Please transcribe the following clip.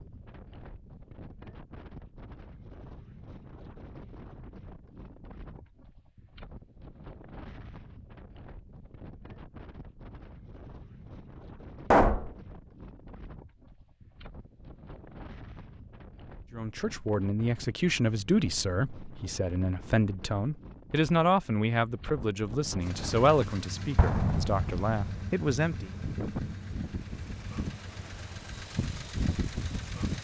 Jerome Churchwarden in the execution of his duties, sir, he said in an offended tone. It is not often we have the privilege of listening to so eloquent a speaker. His doctor laughed. It was empty.